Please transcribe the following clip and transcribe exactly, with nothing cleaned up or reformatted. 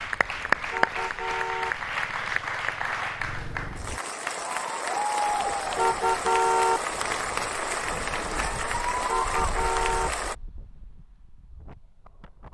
(no speech)